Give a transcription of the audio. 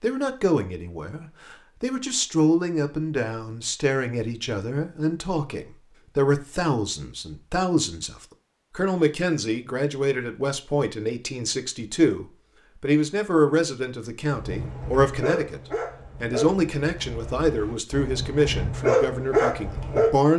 They were not going anywhere. They were just strolling up and down, staring at each other and talking. There were thousands and thousands of them. Colonel Mackenzie graduated at West Point in 1862, but he was never a resident of the county or of Connecticut, and his only connection with either was through his commission from Governor Buckingham.